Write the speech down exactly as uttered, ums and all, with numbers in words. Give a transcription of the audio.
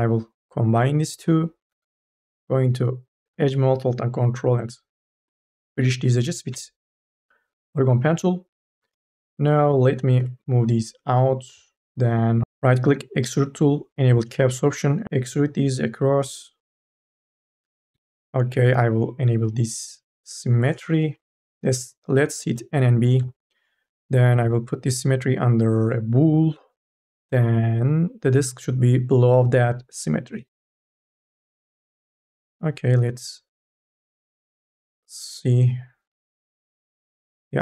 I will combine these two, go into edge manifold and control and bridge these edges with polygon pen tool. Now let me move these out. Then right click extrude tool, enable caps option, extrude these across. Okay, I will enable this symmetry. Let's, let's hit N N B. Then I will put this symmetry under a bool. Then the disk should be below that symmetry. Okay, let's see. Yeah,